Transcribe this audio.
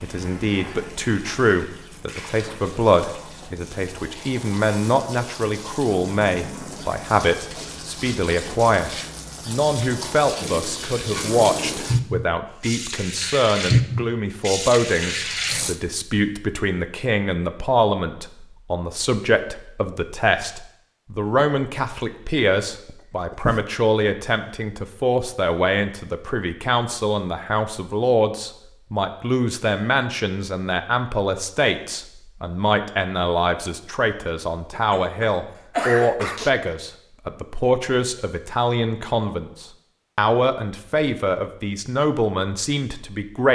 It is indeed but too true that the taste for blood is a taste which even men not naturally cruel may, by habit, speedily acquire. None who felt thus could have watched, without deep concern and gloomy forebodings, the dispute between the king and the Parliament on the subject of the test. The Roman Catholic peers, by prematurely attempting to force their way into the Privy Council and the House of Lords, might lose their mansions and their ample estates, and might end their lives as traitors on Tower Hill, or as beggars at the portures of Italian convents. Power and favour of these noblemen seemed to be great